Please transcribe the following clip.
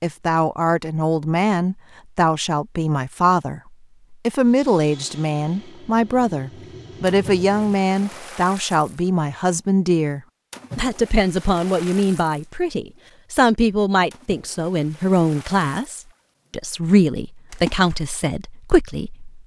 If thou art an old man, thou shalt be my father. If a middle-aged man, my brother. But if a young man, thou shalt be my husband dear. That depends upon what you mean by pretty. Some people might think so in her own class. Just really, the Countess said quickly.